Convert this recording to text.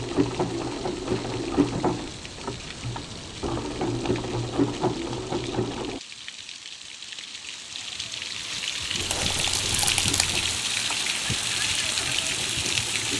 (no speech)